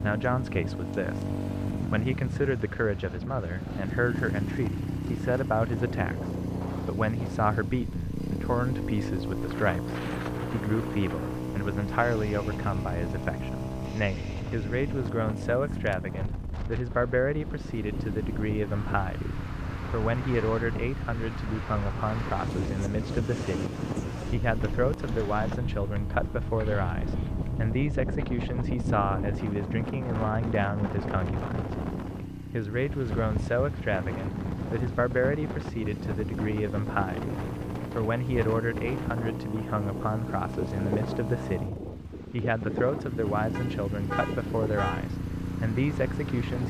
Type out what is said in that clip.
Now John's case was this. When he considered the courage of his mother, and heard her entreaty, he set about his attacks. But when he saw her beaten, and torn to pieces with the stripes, he grew feeble, and was entirely overcome by his affection. Nay, his rage was grown so extravagant, that his barbarity proceeded to the degree of impiety. For when he had ordered 800 to be hung upon crosses in the midst of the city, he had the throats of their wives and children cut before their eyes, and these executions he saw as he was drinking and lying down with his concubines. His rage was grown so extravagant, that his barbarity proceeded to the degree of impiety. For when he had ordered 800 to be hung upon crosses in the midst of the city, he had the throats of their wives and children cut before their eyes, and these executions